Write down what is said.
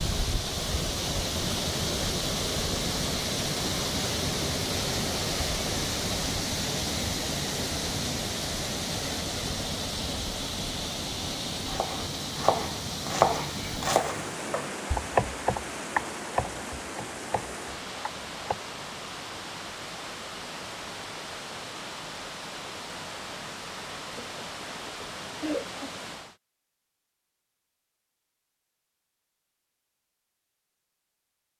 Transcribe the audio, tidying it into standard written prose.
(no speech)